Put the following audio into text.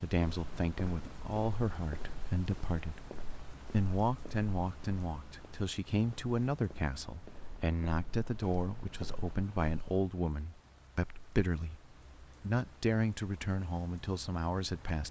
The damsel thanked him with all her heart, and departed, and walked and walked and walked till she came to another castle, and knocked at the door, which was opened by an old woman, who wept bitterly, not daring to return home until some hours had passed.